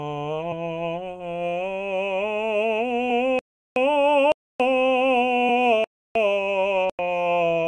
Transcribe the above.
(no speech)